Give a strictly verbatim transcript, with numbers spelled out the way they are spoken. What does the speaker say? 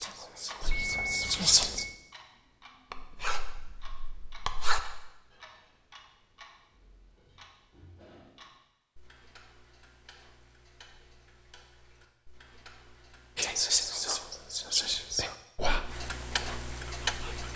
Wow.